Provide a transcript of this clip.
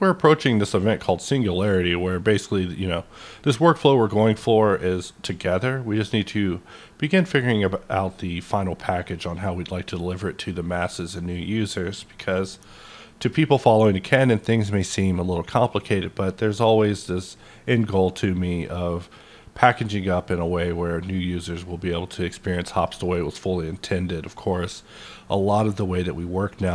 we're approaching this event called Singularity, where basically, you know, this workflow we're going for is together. We just need to begin figuring out the final package on how we'd like to deliver it to the masses and new users, because to people following the canon, things may seem a little complicated, but there's always this end goal to me of packaging up in a way where new users will be able to experience hops the way it was fully intended. Of course, a lot of the way that we work now